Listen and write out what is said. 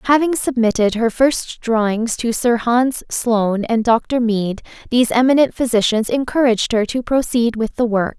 Having submitted her first drawings to Sir Hans Sloane and Dr. Mead, these eminent physicians encouraged her to proceed with the work.